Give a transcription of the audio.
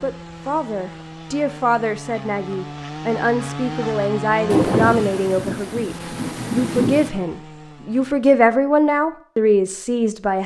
But father... Dear father, said Nagi, an unspeakable anxiety predominating over her grief. You forgive him. You forgive everyone now? 3 is seized by